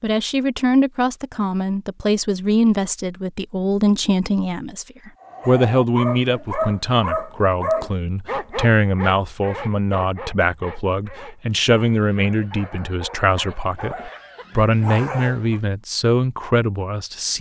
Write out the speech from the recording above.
But as she returned across the common, the place was reinvested with the old enchanting atmosphere. "Where the hell do we meet up with Quintana?" growled Clune, tearing a mouthful from a gnawed tobacco plug and shoving the remainder deep into his trouser pocket. "Brought a nightmare of events so incredible as to